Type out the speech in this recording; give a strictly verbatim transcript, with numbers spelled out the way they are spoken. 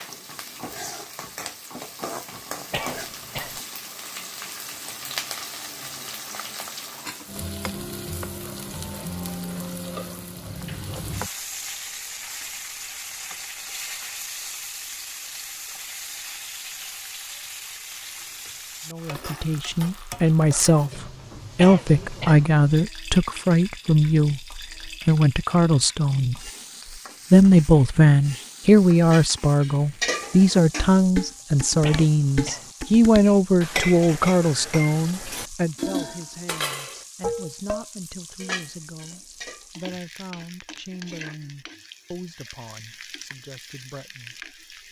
No reputation, and myself, Elphick, I gather, took fright from you, and went to Cardlestone. Then they both vanished. Here we are, Spargo. These are tongues and sardines. He went over to old Cardlestone and felt his hands, and it was not until three years ago that I found Chamberlain. Posed upon, suggested Breton.